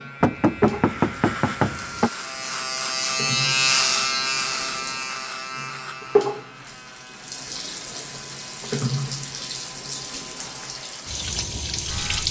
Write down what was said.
(no speech)